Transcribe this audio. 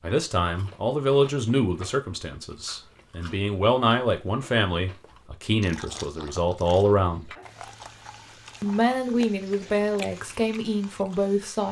By this time, all the villagers knew of the circumstances, and being well nigh like one family, a keen interest was the result all around. Men and women with bare legs came in from both sides.